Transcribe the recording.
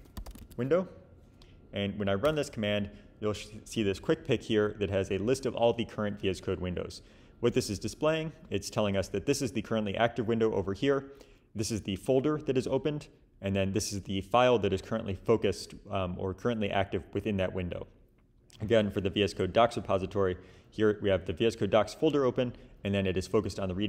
window. And when I run this command, you'll see this quick pick here that has a list of all the current VS Code windows. What this is displaying, it's telling us that this is the currently active window over here. This is the folder that is opened. And then this is the file that is currently focused or currently active within that window. Again, for the VS Code docs repository, here we have the VS Code docs folder open, and then it is focused on the read